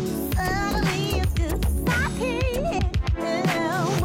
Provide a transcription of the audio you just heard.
(no speech)